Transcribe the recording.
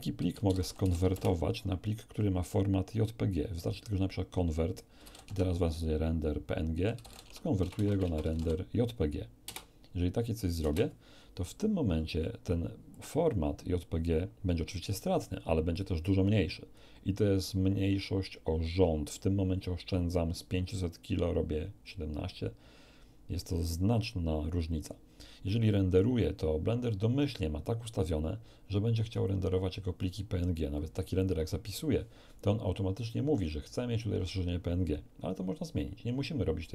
Taki plik mogę skonwertować na plik, który ma format JPG. Wystarczy tylko, że napiszę convert. I teraz wezmę sobie render PNG, skonwertuję go na render JPG. Jeżeli takie coś zrobię, to w tym momencie ten format JPG będzie oczywiście stratny, ale będzie też dużo mniejszy. I to jest mniejszość o rząd. W tym momencie oszczędzam z 500 kilo, robię 17. Jest to znaczna różnica. Jeżeli renderuję, to Blender domyślnie ma tak ustawione, że będzie chciał renderować jako pliki PNG. Nawet taki render jak zapisuję, to on automatycznie mówi, że chce mieć tutaj rozszerzenie PNG. Ale to można zmienić. Nie musimy robić